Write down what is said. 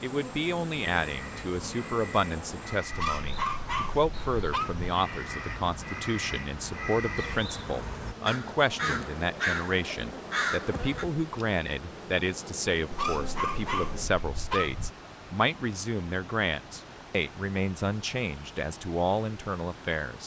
It would be only adding to a superabundance of testimony to quote further from the authors of the Constitution in support of the principle, unquestioned in that generation, that the people who granted that is to say, of course, the people of the several States might resume their grants. The State remains unchanged as to all internal affairs.